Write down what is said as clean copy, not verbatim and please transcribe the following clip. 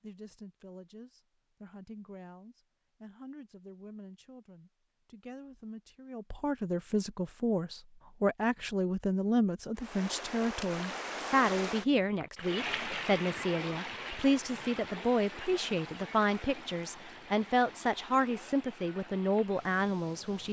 their distant villages, their hunting grounds, and hundreds of their women and children, together with a material part of their physical force, were actually within the limits of the French territory. "Father will be here next week," said Miss Celia, pleased to see that the boy appreciated the fine pictures and felt such hearty sympathy with the noble animals whom she